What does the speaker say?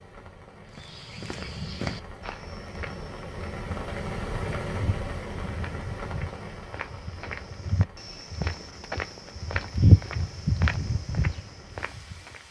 (no speech)